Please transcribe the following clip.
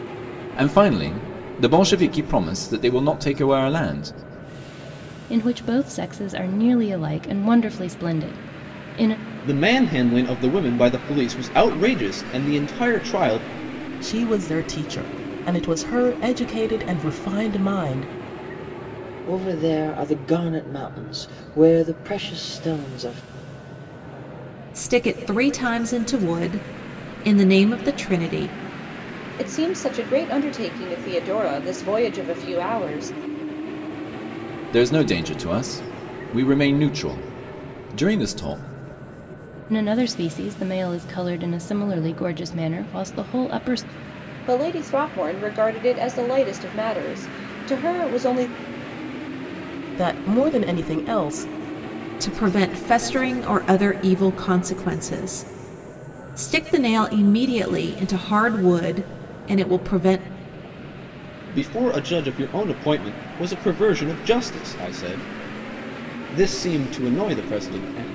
And finally, the Bolsheviki promise that they will not take away our land, in which both sexes are nearly alike and wonderfully splendid. The manhandling of the women by the police was outrageous, and the entire trial... She was their teacher, and it was her educated and refined mind. Over there are the Garnet Mountains, where the precious stones are... Stick it 3 times into wood, in the name of the Trinity. It seems such a great undertaking to Theodora, this voyage of a few hours. There is no danger to us. We remain neutral. During this talk... In another species, the male is colored in a similarly gorgeous manner, whilst the whole upper... But Lady Throckmorton regarded it as the lightest of matters. To her it was only... that, more than anything else, to prevent festering or other evil consequences. Stick the nail immediately into hard wood, and it will prevent... Before a judge of your own appointment was a perversion of justice, I said. This seemed to annoy the president, and